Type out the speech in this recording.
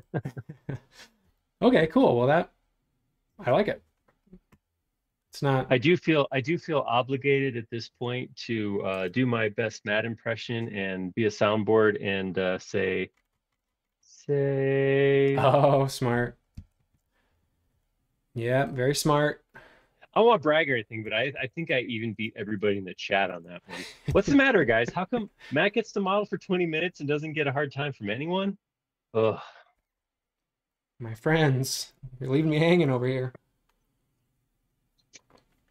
Okay, cool. Well, I like it. It's not. I do feel obligated at this point to do my best Matt impression and be a soundboard and say. Oh, smart. Yeah, very smart. I don't want to brag or anything, but I think I even beat everybody in the chat on that one. What's the matter, guys? How come Matt gets to model for 20 minutes and doesn't get a hard time from anyone? Ugh. My friends, you're leaving me hanging over here.